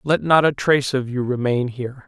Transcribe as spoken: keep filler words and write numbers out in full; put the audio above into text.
Let not a trace of you remain here.